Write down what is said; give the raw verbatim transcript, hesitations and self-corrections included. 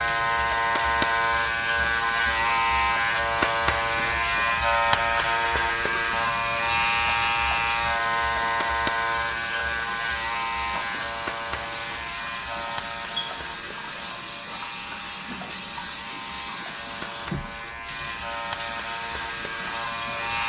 (no speech)